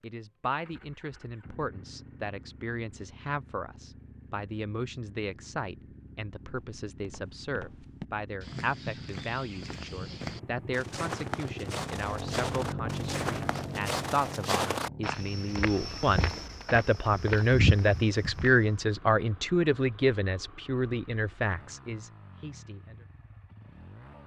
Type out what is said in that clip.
It is by the interest and importance that experiences have for us, by the emotions they excite and the purposes they subserve, by their affective values, in short, that their consecution in our several conscious streams as thoughts of ours is mainly ruled. 1. That the popular notion that these experiences are intuitively given as purely inner facts is hasty and